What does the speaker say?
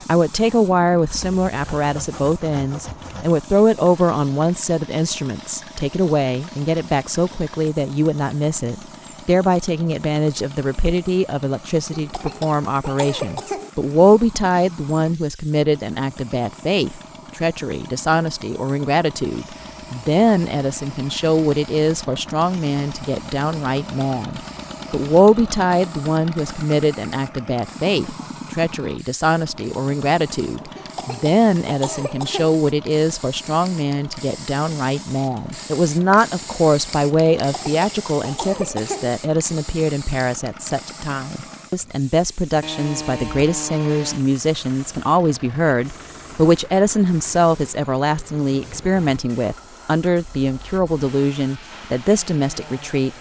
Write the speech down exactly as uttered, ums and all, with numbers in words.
I would take a wire with similar apparatus at both ends and would throw it over on one set of instruments, take it away, and get it back so quickly that you would not miss it, thereby taking advantage of the rapidity of electricity to perform operations. But woe betide the one who has committed an act of bad faith, treachery, dishonesty, or ingratitude. Then Edison can show what it is for a strong man to get downright mad. But woe betide the one who has committed an act of bad faith, treachery, dishonesty, or ingratitude. Then Edison can show what it is for a strong man to get downright mad. It was not, of course, by way of theatrical antithesis that Edison appeared in Paris at such a time. And best productions by the greatest singers and musicians can always be heard, but which Edison himself is everlastingly experimenting with, under the incurable delusion that this domestic retreat